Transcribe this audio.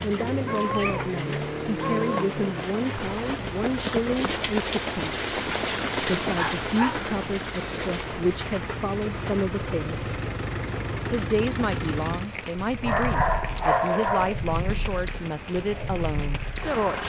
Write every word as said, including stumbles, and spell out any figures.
When Diamond went home at night, he carried with him one pound, one shilling, and sixpence, besides a few coppers extra which had followed some of the fares. His days might be long, they might be brief, but be his life long or short, he must live it alone.